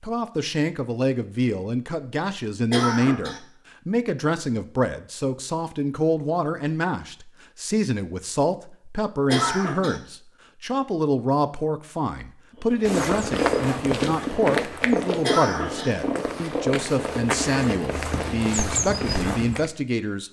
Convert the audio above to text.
Cut off the shank of a leg of veal and cut gashes in the remainder. Make a dressing of bread, soaked soft in cold water and mashed. Season it with salt, pepper, and sweet herbs. Chop a little raw pork fine. Put it in the dressing, and if you have not pork, use a little butter instead. Joseph and Samuel, being respectively the investigators